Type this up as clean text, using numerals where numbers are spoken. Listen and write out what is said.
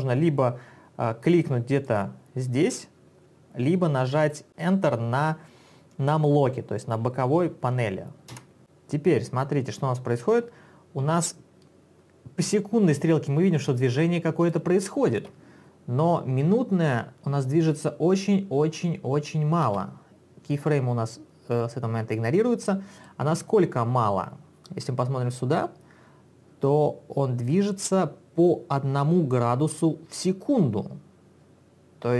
либо кликнуть где-то здесь, либо нажать Enter на Numlock, то есть на боковой панели. Теперь смотрите, что у нас происходит. У нас по секундной стрелке мы видим, что движение какое-то происходит, но минутное у нас движется очень мало. Кейфрейм у нас с этого момента игнорируется. А насколько мало? Если мы посмотрим сюда, то он движется по 1 градусу в секунду. То